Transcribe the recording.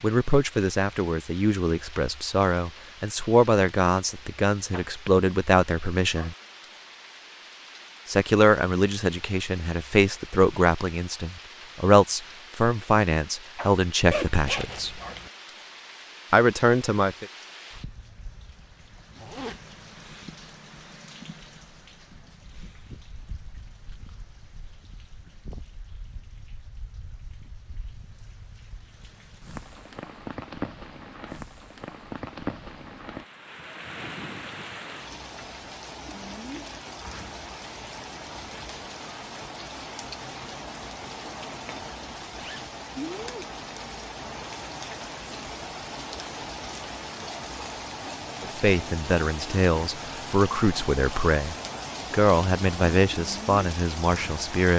When reproached for this afterwards, they usually expressed sorrow, and swore by their gods that the guns had exploded without their permission. Secular and religious education had effaced the throat-grappling instinct, or else firm finance held in check the passions. I returned to my faith in veterans' tales, for recruits were their prey. Girl had made vivacious fun of his martial spirit.